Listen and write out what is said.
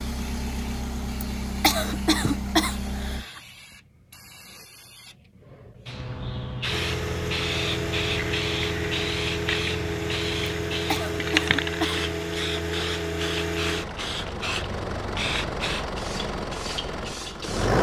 (no speech)